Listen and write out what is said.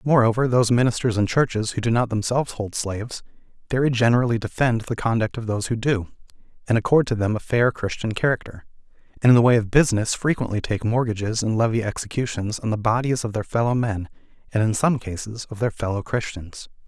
Moreover, those ministers and churches who do not themselves hold slaves very generally defend the conduct of those who do, and accord to them a fair Christian character, and in the way of business frequently take mortgages and levy executions on the bodies of their fellow men, and in some cases of their fellow Christians.